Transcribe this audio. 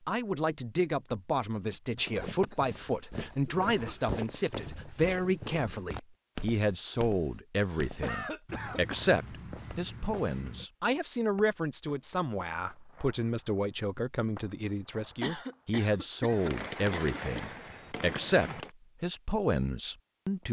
I would like to dig up the bottom of this ditch here, foot by foot, and dry the stuff and sift it very carefully. He had sold everything, except his poems. I have seen a reference to it somewhere, put in Mr. Whitechoker, coming to the idiot's rescue. He had sold everything, except his poems.